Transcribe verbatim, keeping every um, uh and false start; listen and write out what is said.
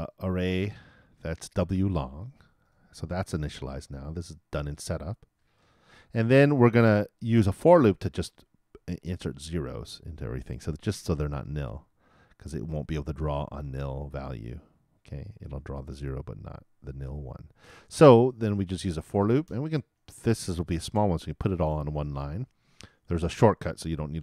uh, array that's W long. So that's initialized now. This is done in setup. And then we're going to use a for loop to just insert zeros into everything. So just so they're not nil, because it won't be able to draw a nil value. Okay, it'll draw the zero, but not the nil one. So then we just use a for loop, and we can, this will be a small one, so we can put it all on one line. There's a shortcut, so you don't need